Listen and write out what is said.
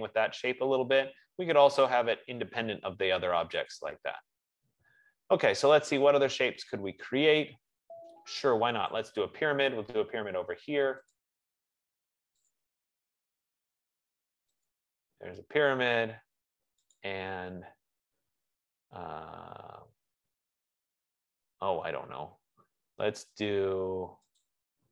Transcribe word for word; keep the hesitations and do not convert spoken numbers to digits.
with that shape a little bit. We could also have it independent of the other objects like that. Okay, so let's see what other shapes could we create. Sure, why not? Let's do a pyramid. We'll do a pyramid over here. There's a pyramid, and uh, oh, I don't know. Let's do